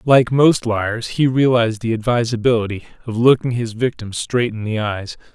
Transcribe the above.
Like most liars, he realized the advisability of looking his victim straight in the eyes